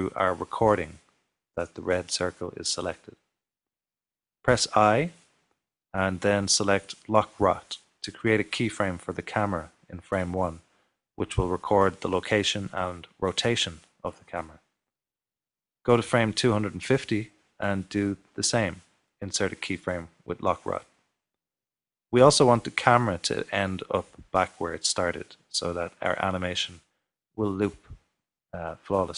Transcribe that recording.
are recording that the red circle is selected. Press I and then select Lock Rot to create a keyframe for the camera in frame 1, which will record the location and rotation of the camera. Go to frame 250 and do the same. Insert a keyframe with Lock Rot. We also want the camera to end up back where it started so that our animation will loop flawlessly.